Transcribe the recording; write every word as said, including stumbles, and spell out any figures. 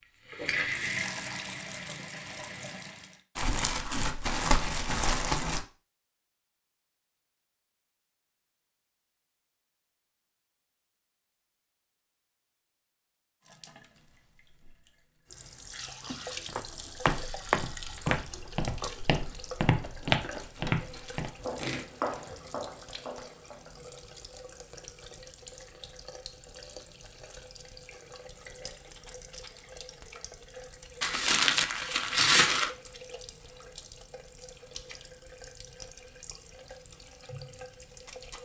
(no speech)